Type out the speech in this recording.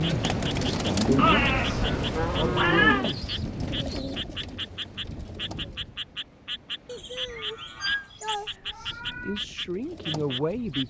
Is shrinking away